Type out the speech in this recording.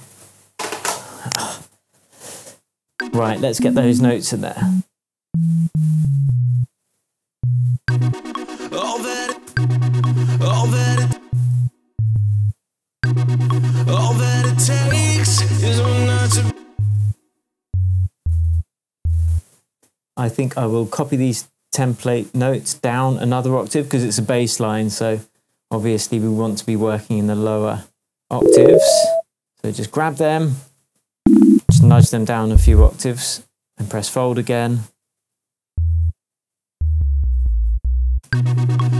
Right, let's get those notes in there. All that it takes is one night to... I think I will copy these template notes down another octave because it's a bass line, so obviously we want to be working in the lower octaves. So just grab them, just nudge them down a few octaves and press fold again.